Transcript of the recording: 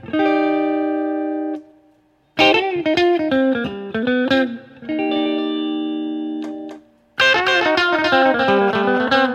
(no speech)